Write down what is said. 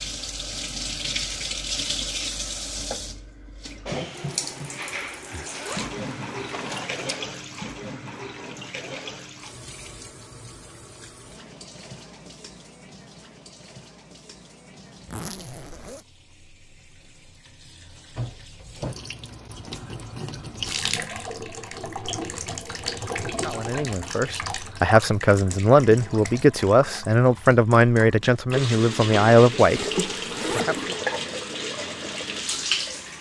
First, I have some cousins in London who will be good to us, and an old friend of mine married a gentleman who lives on the Isle of Wight.